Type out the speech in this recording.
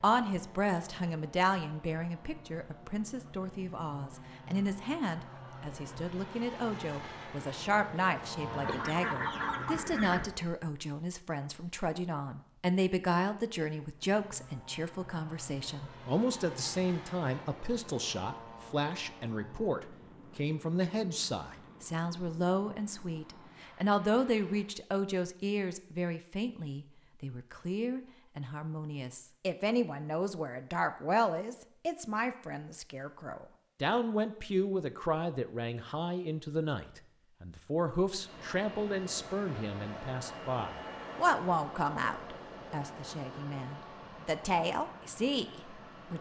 On his breast hung a medallion bearing a picture of Princess Dorothy of Oz, and in his hand, as he stood looking at Ojo, was a sharp knife shaped like a dagger. This did not deter Ojo and his friends from trudging on, and they beguiled the journey with jokes and cheerful conversation. Almost at the same time, a pistol shot, flash, and report came from the hedge side. Sounds were low and sweet, and although they reached Ojo's ears very faintly, they were clear and harmonious. "If anyone knows where a dark well is, it's my friend the Scarecrow." Down went Pew with a cry that rang high into the night, and the four hoofs trampled and spurned him and passed by. "What won't come out?" asked the Shaggy Man. "The tail?" "See,"